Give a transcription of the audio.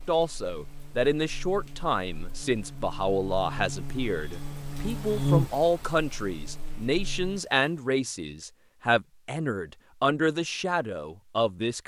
Also, that in the short time since Baha'u'llah has appeared, people from all countries, nations, and races have entered under the shadow of this